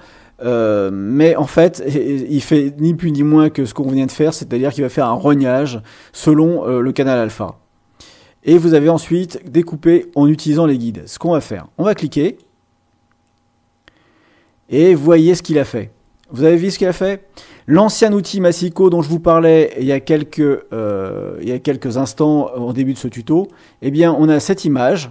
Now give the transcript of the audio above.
Mais en fait, il fait ni plus ni moins que ce qu'on vient de faire, c'est-à-dire qu'il va faire un rognage selon le canal alpha. Et vous avez ensuite découpé en utilisant les guides. Ce qu'on va faire, on va cliquer et vous voyez ce qu'il a fait. Vous avez vu ce qu'il a fait? L'ancien outil Massico dont je vous parlais il y a quelques instants en début de ce tuto, eh bien on a cette image.